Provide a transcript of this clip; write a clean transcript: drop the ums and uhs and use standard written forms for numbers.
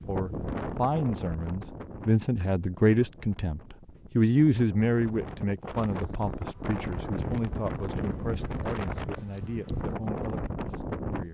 For fine sermons Vincent had the greatest contempt. He would use his merry wit to make fun of the pompous preachers whose only thought was to impress the audience with an idea of their own eloquence.